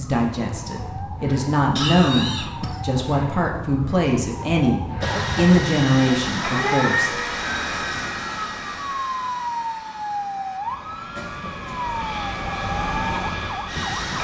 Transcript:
digested. It is not known just what part food plays, if any, in the generation of force.